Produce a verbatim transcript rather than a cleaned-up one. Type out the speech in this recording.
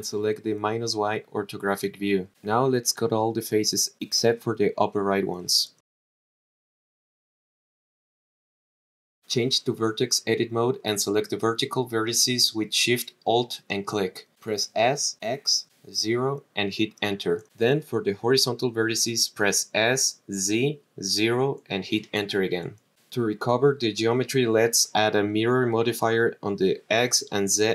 Select the minus Y orthographic view. Now let's cut all the faces except for the upper right ones. Change to vertex edit mode and select the vertical vertices with Shift, Alt and click. Press S, X, zero and hit enter. Then for the horizontal vertices press S, Z, zero and hit enter again. To recover the geometry, let's add a mirror modifier on the X and Z